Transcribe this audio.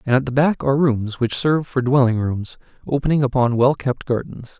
and at the back are rooms which serve for dwelling rooms, opening upon well-kept gardens.